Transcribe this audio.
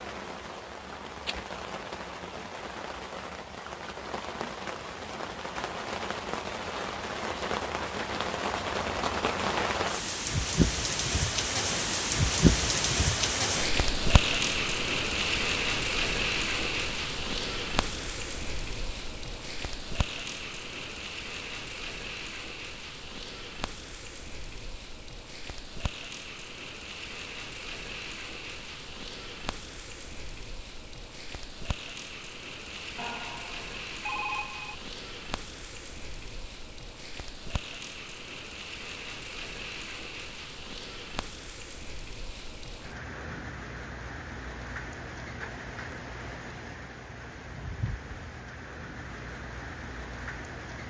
(no speech)